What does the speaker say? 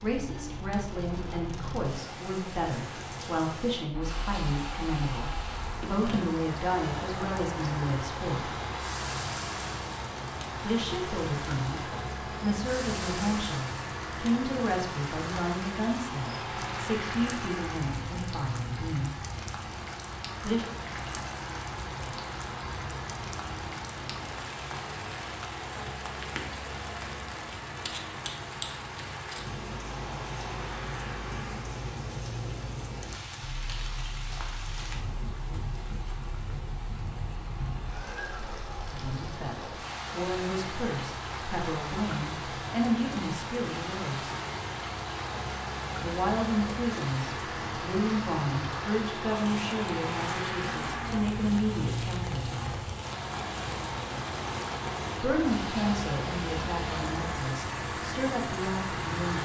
Races, wrestling, and quoits were better, while fishing was highly commendable, both in the way of diet as well as in the way of sport. His shipbuilder friend, Monsieur de Beaupenchant, came to the rescue by designing a gun sled 16 feet in length and 5 in beam. And he fell, pouring his curse, pepper of blame, and a mutinous spirit of words. The wild enthusiast, William Vaughan, urged Governor Shirley of Massachusetts to make an immediate counterattack. Burning the Canso in the attack on Annapolis stirred up the wrath of New England.